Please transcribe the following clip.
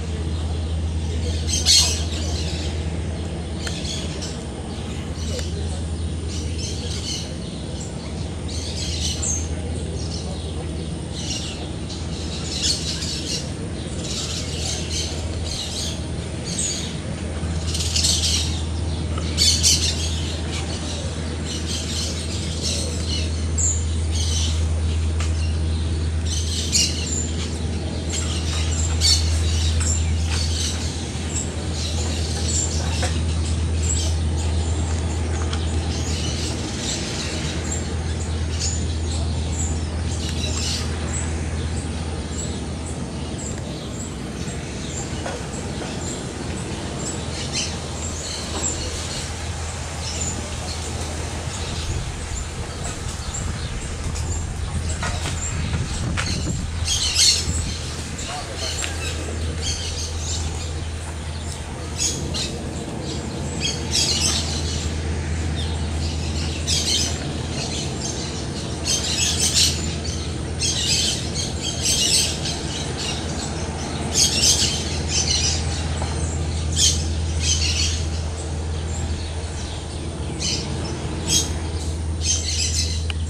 (no speech)